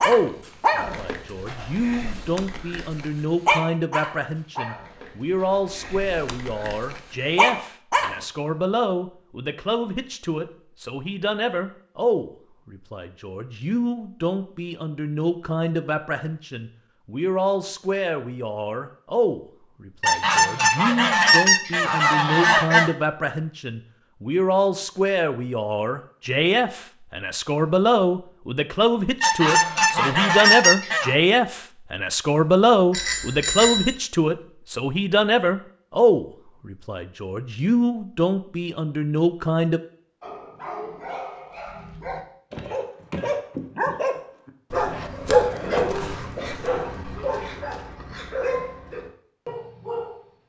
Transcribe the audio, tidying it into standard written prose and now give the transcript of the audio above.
Oh, all right, George. You don't be under no kind of apprehension. We're all square, we are. JF, and a score below, with a clove hitched to it, so he done ever. Oh, replied George, you don't be under no kind of apprehension. We're all square, we are. Oh, replied George, you don't be under no kind of apprehension. We're all square, we are. JF, and a score below, with a clove hitched to it, so he done ever. JF, and a score below, with a clove hitched to it, so he done ever. Oh, replied George, you don't be under no kind of...